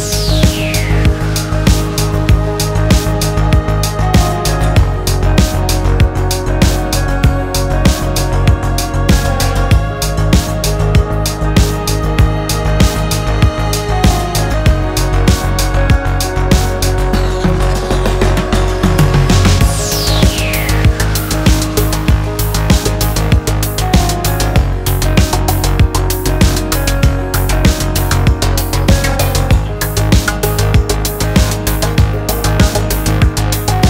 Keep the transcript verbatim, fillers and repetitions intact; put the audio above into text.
(no speech)